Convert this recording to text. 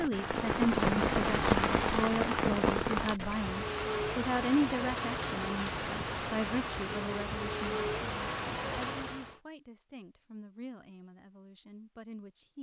belief that Benjamin's possession of this royal authority without violence, without any direct action on his part, by virtue of a revolutionary plan, evidently quite distinct from the real aim of the evolution, but in which